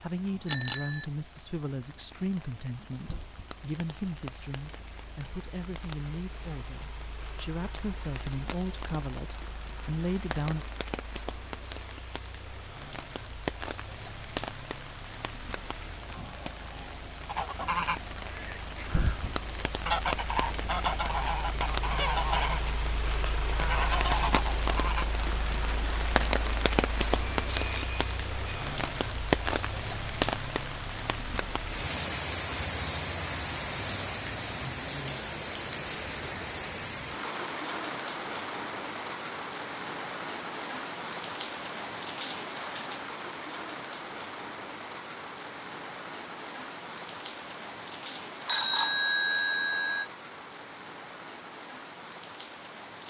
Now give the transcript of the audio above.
Having eaten and drank to Mr. Swiveller's extreme contentment, given him his drink, and put everything in neat order, she wrapped herself in an old coverlet, and laid it down